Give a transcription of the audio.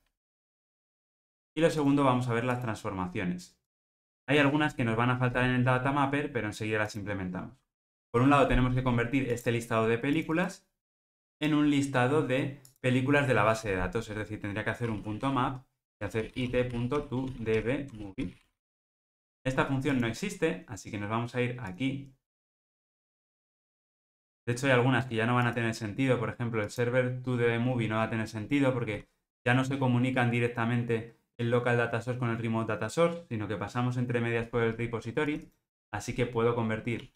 Y lo segundo, vamos a ver las transformaciones. Hay algunas que nos van a faltar en el Data Mapper, pero enseguida las implementamos. Por un lado, tenemos que convertir este listado de películas en un listado de películas de la base de datos. Es decir, tendría que hacer un .map y hacer it.toDbMovie. Esta función no existe, así que nos vamos a ir aquí. De hecho, hay algunas que ya no van a tener sentido. Por ejemplo, el server toDbMovie no va a tener sentido porque ya no se comunican directamente el local data source con el remote data source, sino que pasamos entre medias por el repository. Así que puedo convertir